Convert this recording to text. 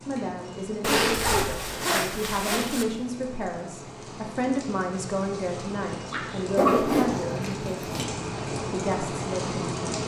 Madame is an important. If you have any commissions for Paris, a friend of mine is going there tonight and will with pleasure undertake them. The guests live in